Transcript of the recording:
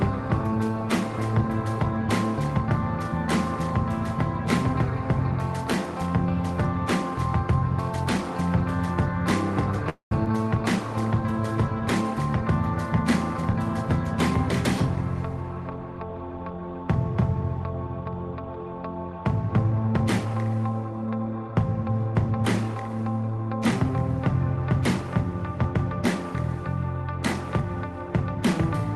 (no speech)